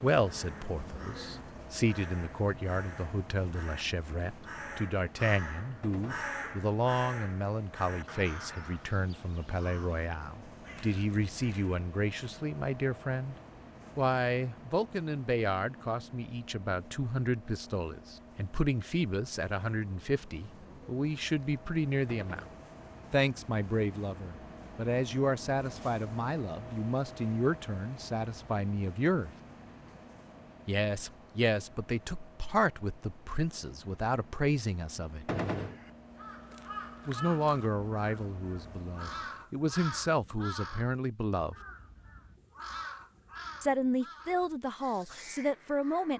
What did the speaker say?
"Well," said Porthos, seated in the courtyard of the Hôtel de la Chevrette, to D'Artagnan, who, with a long and melancholy face, had returned from the Palais Royal. "Did he receive you ungraciously, my dear friend?" "Why, Vulcan and Bayard cost me each about 200 pistoles, and putting Phoebus at 150, we should be pretty near the amount." "Thanks, my brave lover, but as you are satisfied of my love, you must in your turn satisfy me of yours." Yes, but they took part with the princes without appraising us of it. It was no longer a rival who was beloved. It was himself who was apparently beloved. Suddenly filled the hall, so that for a moment